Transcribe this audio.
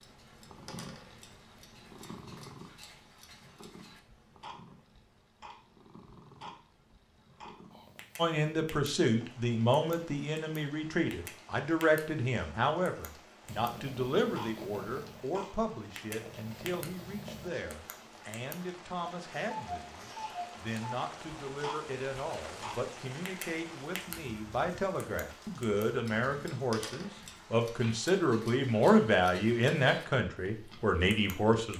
In the pursuit, the moment the enemy retreated, I directed him, however, not to deliver the order or publish it until he reached there, and if Thomas had moved, then not to deliver it at all, but communicate with me by telegraph. Good American horses, of considerably more value in that country, where native horses